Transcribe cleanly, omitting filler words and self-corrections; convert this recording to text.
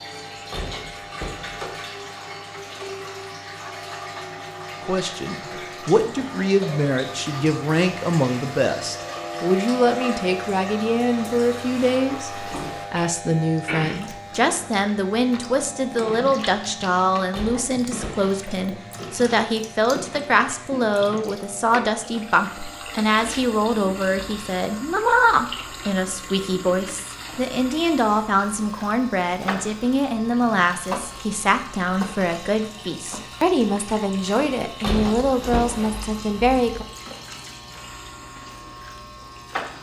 Question: what degree of merit should give rank among the best? Would you let me take Raggedy Ann for a few days? Asked the new friend. Just then the wind twisted the little Dutch doll and loosened his clothespin so that he fell to the grass below with a sawdusty bump. And as he rolled over, he said, "Mama!" in a squeaky voice. The Indian doll found some cornbread and dipping it in the molasses, he sat down for a good feast. Freddie must have enjoyed it, and your little girls must have been very